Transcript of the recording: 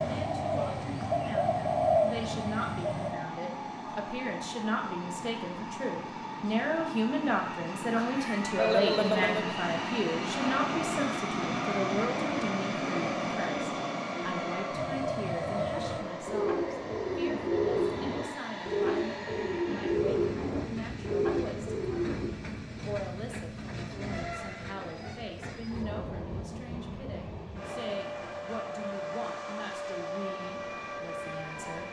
They should not be confounded. Appearance should not be mistaken for truth. Narrow human doctrines that only tend to elate and magnify a few should not be substituted for the world-redeeming creed of Christ. I wiped my tears and hushed my sobs, fearful lest any sign of violent grief might awaken my natural voice to comfort, or elicit from the woman's pallid face bending over me in strange pity. Say, "What do you want, Master Reed?" was the answer.